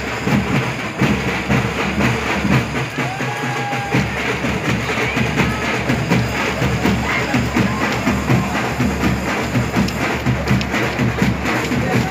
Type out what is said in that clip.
(no speech)